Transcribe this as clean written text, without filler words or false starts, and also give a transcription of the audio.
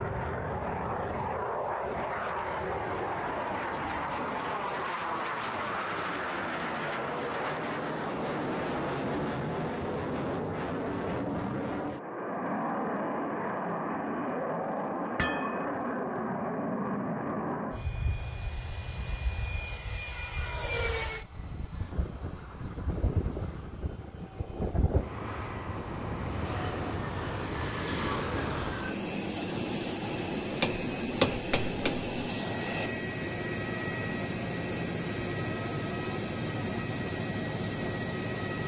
(no speech)